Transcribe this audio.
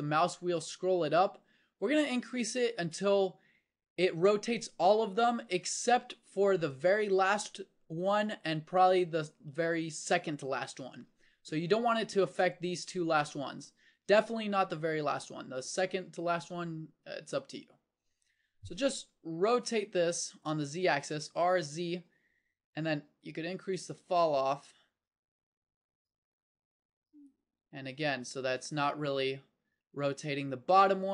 the mouse wheel, scroll it up. We're going to increase it until it rotates all of them except for the very last one and probably the very second to last one. So you don't want it to affect these two last ones. Definitely not the very last one. The second to last one, it's up to you. So just rotate this on the Z-axis, RZ, and then you could increase the fall off. And again, so that's not really rotating the bottom one.